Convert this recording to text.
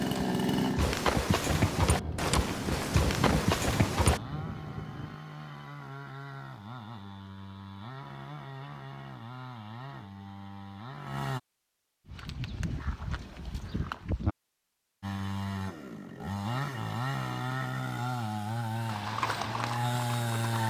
(no speech)